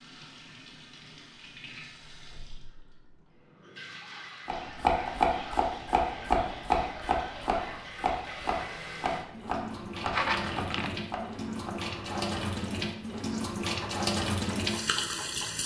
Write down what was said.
(no speech)